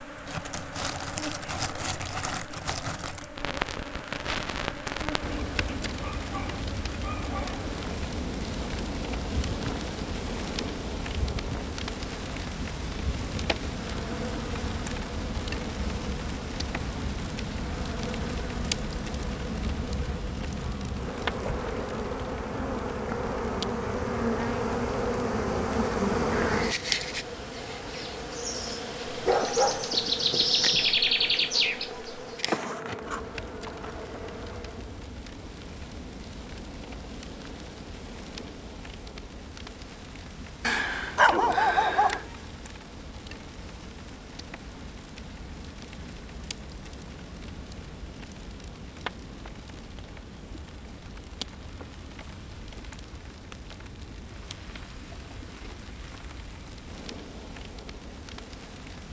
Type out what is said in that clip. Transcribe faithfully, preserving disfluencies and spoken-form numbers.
(no speech)